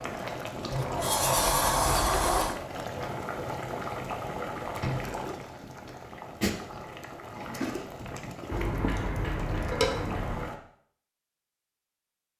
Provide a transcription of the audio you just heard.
(no speech)